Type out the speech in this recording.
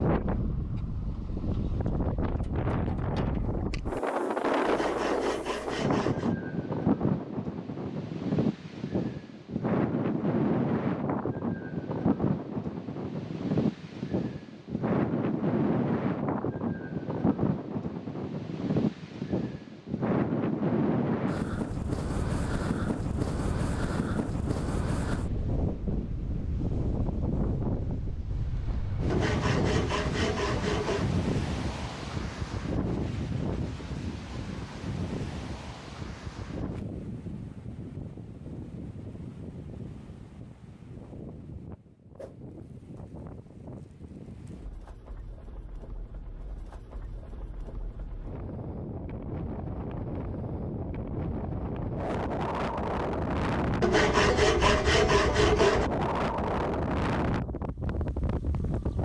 (no speech)